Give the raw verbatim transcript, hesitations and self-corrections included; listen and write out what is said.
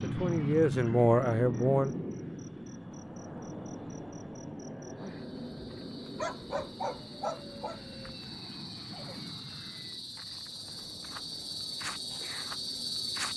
For twenty years and more, I have worn